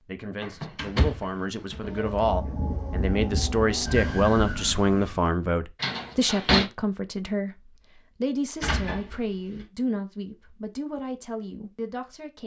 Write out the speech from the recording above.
They convinced the little farmers it was for the good of all, and they made the story stick well enough to swing the farm vote. The shepherd comforted her. "Lady sister, I pray you, do not weep, but do what I tell you." The doctor came